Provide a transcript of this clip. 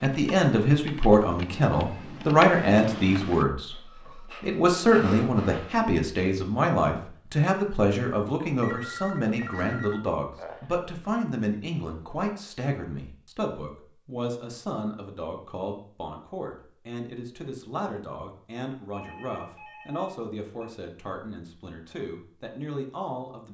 At the end of his report on the kennel, the writer adds these words: "It was certainly one of the happiest days of my life to have the pleasure of looking over so many grand little dogs, but to find them in England quite staggered me." Studbrook was a son of a dog called Bon Accord, and it is to this latter dog, and Roger Rough, and also the aforesaid Tartan and Splinter II, that nearly all of the